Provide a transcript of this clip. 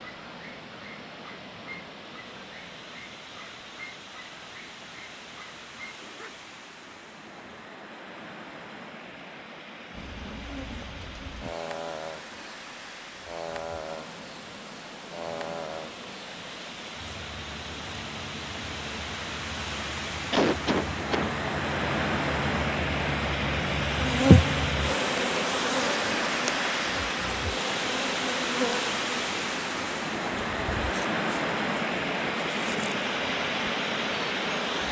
(no speech)